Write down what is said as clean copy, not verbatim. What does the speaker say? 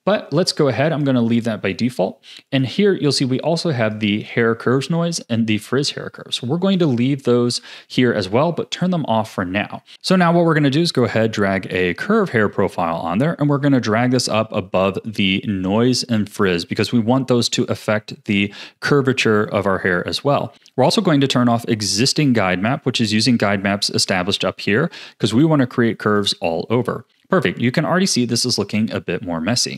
But let's go ahead. I'm going to leave that by default. And here you'll see we also have the hair curves noise and the frizz hair curves. We're going to leave those here as well, but turn them off for now. So now what we're going to do is go ahead, drag a curve hair profile on there, and we're going to drag this up above the noise and frizz because we want those to affect the curvature of our hair as well. We're also going to turn off existing guide map, which is using guide maps established up here because we want to create curves all over. Perfect. You can already see this is looking a bit more messy.